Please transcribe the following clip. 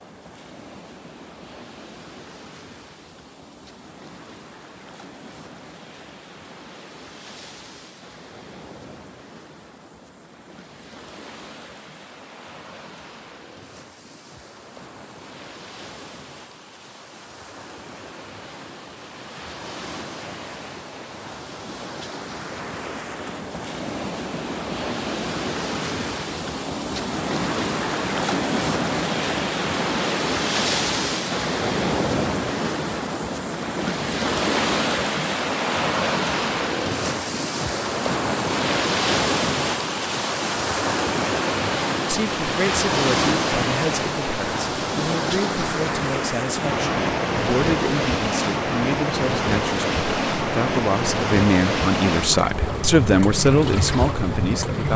Received with great civility by the heads of the parts, who had agreed before to make satisfaction, boarded in decency, and made themselves masters of the boat, without the loss of a man on either side. The rest of them were settled in small companies of about